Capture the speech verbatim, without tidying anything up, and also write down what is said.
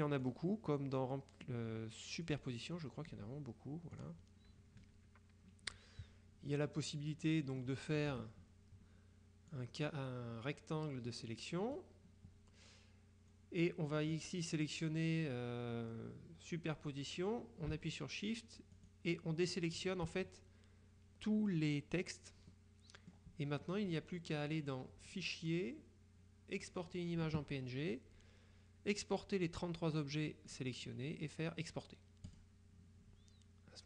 Il y en a beaucoup, comme dans euh, superposition, je crois qu'il y en a vraiment beaucoup. Voilà. Il y a la possibilité donc de faire un, cas, un rectangle de sélection. Et on va ici sélectionner euh, superposition, on appuie sur Shift et on désélectionne en fait tous les textes. Et maintenant, il n'y a plus qu'à aller dans Fichier, exporter une image en P N G, exporter les trente-trois objets sélectionnés et faire exporter.